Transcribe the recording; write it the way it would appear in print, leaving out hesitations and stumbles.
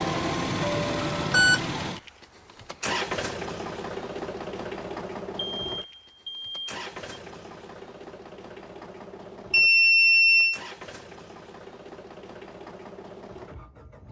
(no speech)